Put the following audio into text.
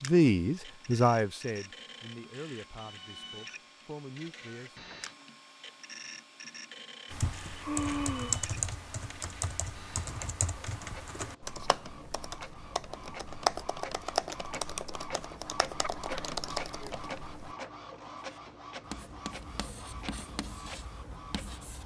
These, as I have said in the earlier part of this book, form a nucleus.